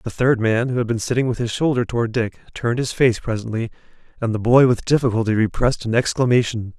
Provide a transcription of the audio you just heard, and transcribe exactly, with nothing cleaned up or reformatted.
The third man, who had been sitting with his shoulder toward Dick, turned his face presently, and the boy with difficulty repressed an exclamation.